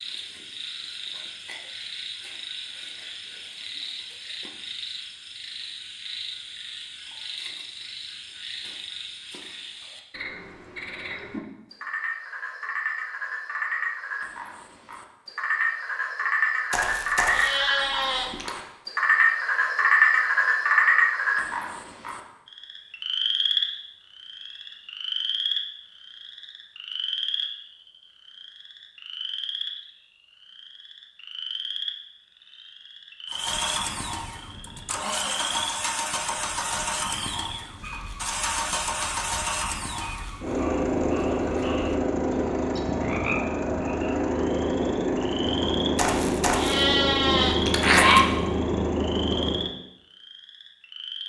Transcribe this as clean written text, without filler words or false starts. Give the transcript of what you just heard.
(no speech)